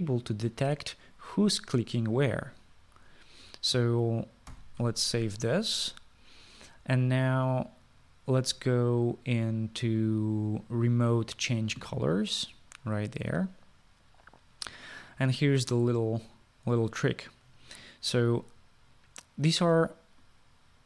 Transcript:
able to detect who's clicking where. So let's save this, and now let's go into remote change colors right there. And here's the little trick. So these are